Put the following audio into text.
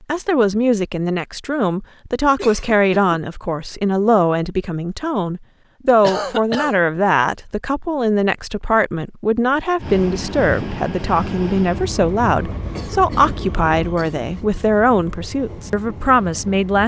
As there was music in the next room, the talk was carried on, of course, in a low and becoming tone, though, for the matter of that, the couple in the next apartment would not have been disturbed had the talking been ever so loud, so occupied were they with their own pursuits. A promise made last